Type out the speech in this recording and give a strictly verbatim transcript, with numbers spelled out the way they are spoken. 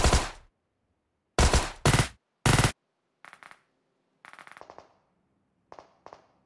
(no speech)